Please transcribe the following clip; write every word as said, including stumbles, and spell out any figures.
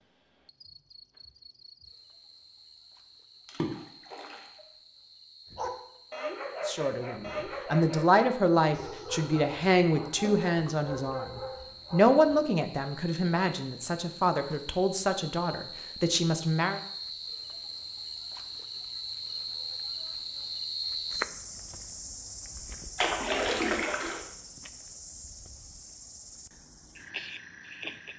snorted Whitney, and the delight of her life should be to hang with two hands on his arm. No one looking at them could have imagined that such a father could have told such a daughter that she must marry.